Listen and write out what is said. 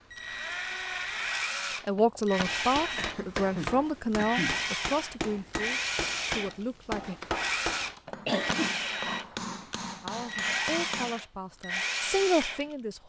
I walked along a path that ran from the canal across the green field to what looked like a flowers of all colors past them. Single thing in this